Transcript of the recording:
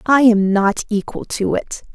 I am not equal to it.